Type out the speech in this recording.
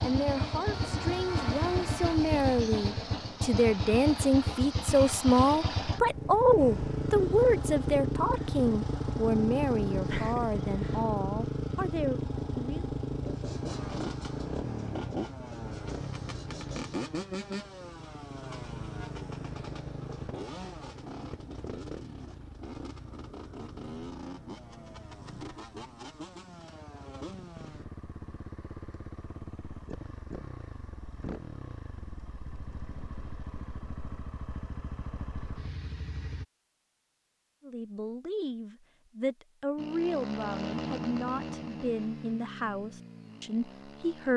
and their heartstrings rung so merrily, to their dancing feet so small. But oh, the words of their talking were merrier far than all. Are they really? Believe that a real brownie had not been in the house. He heard